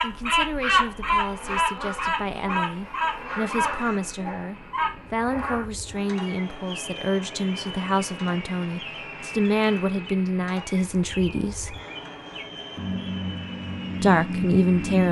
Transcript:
In consideration of the policy suggested by Emily, and of his promise to her, Valancourt restrained the impulse that urged him to the house of Montoni to demand what had been denied to his entreaties. Dark and even terrible